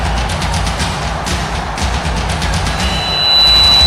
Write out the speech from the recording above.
(no speech)